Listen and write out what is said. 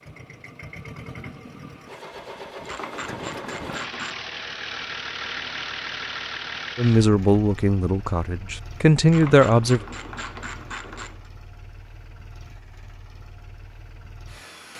The miserable-looking little cottage continued their observation.